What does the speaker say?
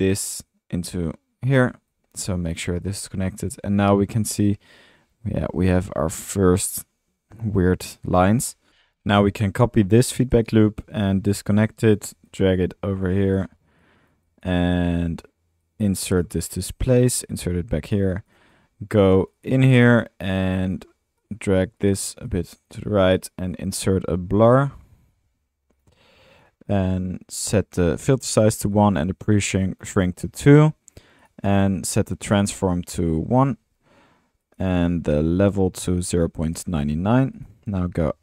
this into here. So make sure this is connected. And now we can see, yeah, we have our first weird lines. Now we can copy this feedback loop and disconnect it, drag it over here, and insert this to place, insert it back here, go in here and drag this a bit to the right and insert a blur. And set the filter size to 1 and the pre-shrink to 2. And set the transform to 1 and the level to 0.99. Now go